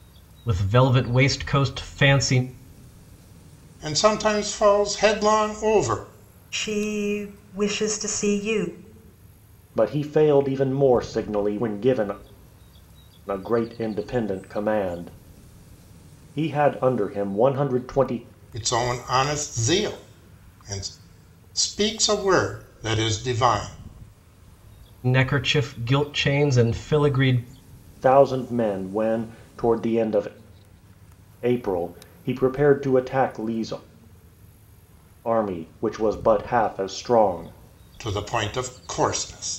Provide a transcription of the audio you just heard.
with velvet waistcoat fancy, and sometimes falls headlong over. She wishes to see you. But he failed even more signally when given a great independent command. He had under him 120 its own honest zeal, and speaks a word that is divine. Neckerchief, gilt chains, and filigreed 1,000 men when, toward the end of April, he prepared to attack Lee's army, which was but half as strong, to the point of coarseness.